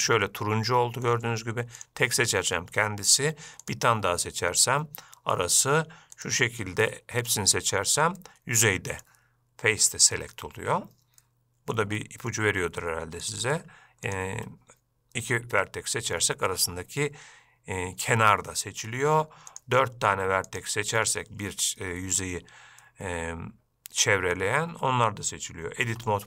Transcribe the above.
şöyle turuncu oldu gördüğünüz gibi. Tek seçersem kendisi, bir tane daha seçersem arası, şu şekilde hepsini seçersem yüzeyde. Face'de select oluyor. Bu da bir ipucu veriyordur herhalde size. 2 vertex seçersek arasındaki kenar da seçiliyor. 4 tane vertex seçersek bir yüzeyi çevreleyen, onlar da seçiliyor. Edit mode